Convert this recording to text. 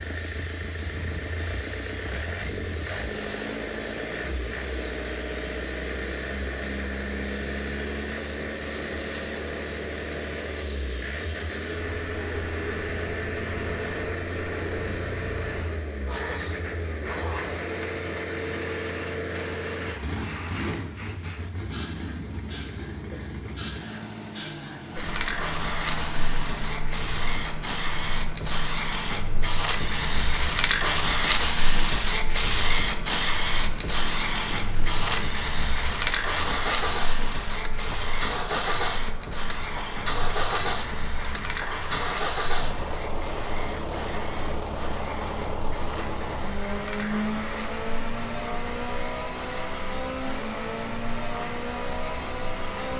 (no speech)